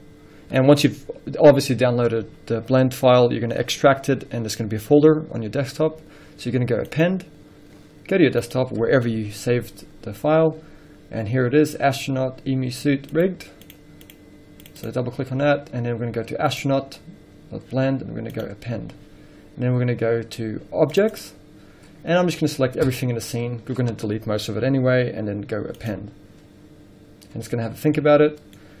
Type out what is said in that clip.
And once you've obviously downloaded the blend file, you're going to extract it, and there's going to be a folder on your desktop. So you're going to go append, go to your desktop wherever you saved the file, and here it is, astronaut emu suit rigged. So double click on that, and then we're going to go to astronaut.blend, and we're going to go append. And then we're going to go to objects, and I'm just going to select everything in the scene. We're going to delete most of it anyway, and then go append. And it's going to have to think about it.